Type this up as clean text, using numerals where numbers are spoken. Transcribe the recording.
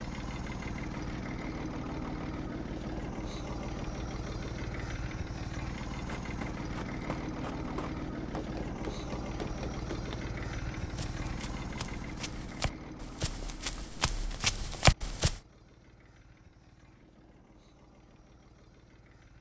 (no speech)